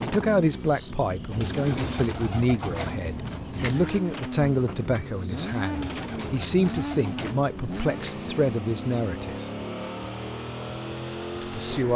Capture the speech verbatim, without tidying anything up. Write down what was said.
He took out his black pipe and was going to fill it with Negro ahead, when looking at the tangle of tobacco in his hand, he seemed to think it might perplex the thread of his narrative. To pursue